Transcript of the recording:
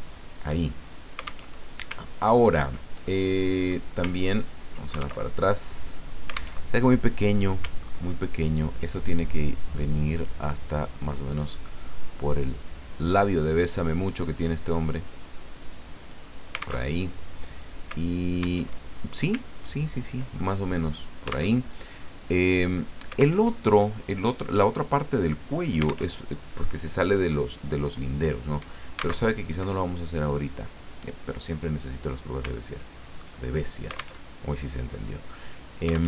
Ahí. Ahora, también, vamos a ver para atrás. Es algo muy pequeño, muy pequeño. Eso tiene que venir hasta más o menos por el labio de Bésame Mucho que tiene este hombre. Por ahí. Y sí, más o menos por ahí. La otra parte del cuello es porque se sale de los linderos, ¿no? Pero sabe que quizás no lo vamos a hacer ahorita. Pero siempre necesito las pruebas de Bézier. Hoy sí se entendió.